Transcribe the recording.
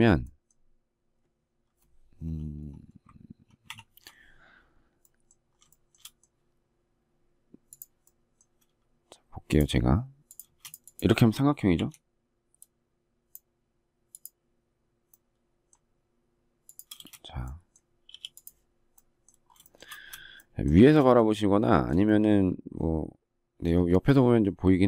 면 볼게요. 제가 이렇게 하면 삼각형이죠. 자, 위에서 바라보시거나 아니면은 뭐 네, 옆에서 보면 좀 보이긴